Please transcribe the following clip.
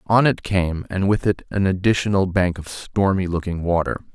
On it came, and with it an additional bank of stormy-looking water.